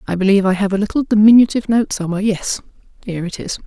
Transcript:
I believe I have a little diminutive note somewhere. Yes, here it is.